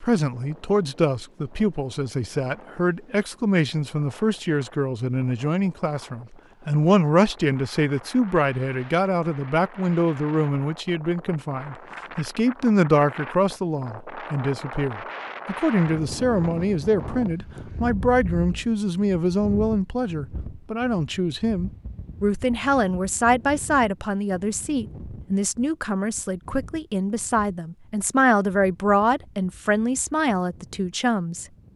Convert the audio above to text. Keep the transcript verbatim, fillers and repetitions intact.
Presently, towards dusk, the pupils, as they sat, heard exclamations from the first-year's girls in an adjoining classroom, and one rushed in to say that Sue Bridehead had got out of the back window of the room in which she had been confined, escaped in the dark across the lawn, and disappeared. According to the ceremony as there printed, my bridegroom chooses me of his own will and pleasure, but I don't choose him. Ruth and Helen were side by side upon the other seat, and this newcomer slid quickly in beside them and smiled a very broad and friendly smile at the two chums.